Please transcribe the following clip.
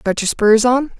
Got your spurs on?